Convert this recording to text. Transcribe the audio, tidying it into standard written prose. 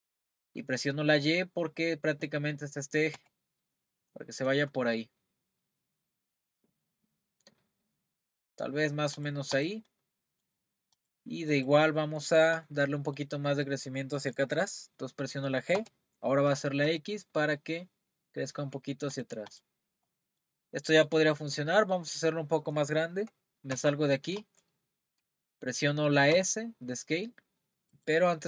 Y presiono la Y porque prácticamente está este eje, para que se vaya por ahí. Tal vez más o menos ahí. Y de igual vamos a darle un poquito más de crecimiento hacia acá atrás. Entonces presiono la G. Ahora va a ser la X para que crezca un poquito hacia atrás. Esto ya podría funcionar. Vamos a hacerlo un poco más grande. Me salgo de aquí. Presiono la S de Scale. Pero antes